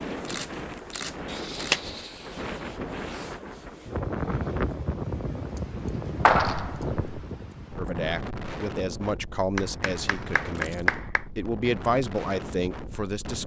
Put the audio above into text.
Hervadak, with as much calmness as he could command. It will be advisable, I think, for this discussion